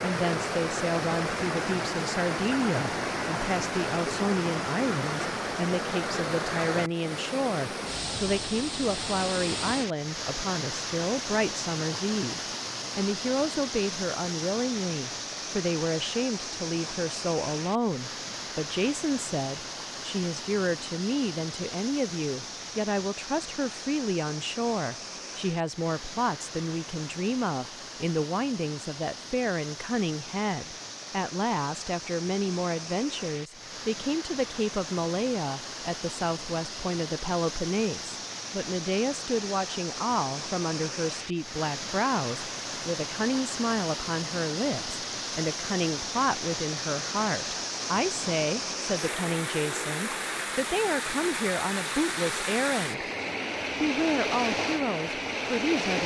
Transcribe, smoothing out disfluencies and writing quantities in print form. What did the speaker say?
and thence they sailed on through the deeps of Sardinia, and past the Ausonian islands, and the capes of the Tyrrhenian shore, till they came to a flowery island upon a still, bright summer's eve. And the heroes obeyed her unwillingly, for they were ashamed to leave her so alone. But Jason said, "She is dearer to me than to any of you, yet I will trust her freely on shore. She has more plots than we can dream of, in the windings of that fair and cunning head." At last, after many more adventures, they came to the Cape of Malea, at the southwest point of the Peloponnese. But Medea stood watching all from under her steep black brows, with a cunning smile upon her lips, and a cunning plot within her heart. "I say," said the cunning Jason, "that they are come here on a bootless errand. Beware all heroes, for these are